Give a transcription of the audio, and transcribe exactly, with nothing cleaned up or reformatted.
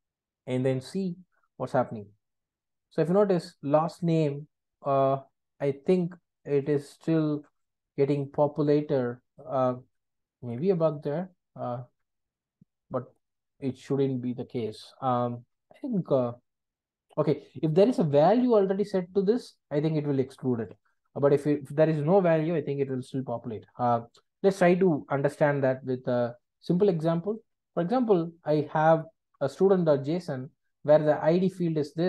and then see what's happening. So if you notice, last name, uh, I think it is still getting populated, uh, maybe about there, uh, but it shouldn't be the case. Um, I think, uh, okay, if there is a value already set to this, I think it will exclude it. But if, it, if there is no value, I think it will still populate. Uh, let's try to understand that with a simple example. For example, I have a student.json where the I D field is this.